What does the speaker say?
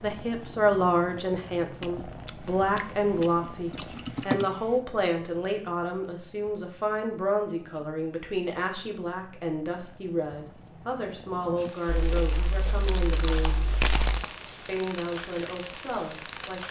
The hips are large and handsome, black and glossy, and the whole plant in late autumn assumes a fine bronzy coloring between ashy black and dusky red. Other small old garden roses are coming into bloom. Bending down for an oak flower, like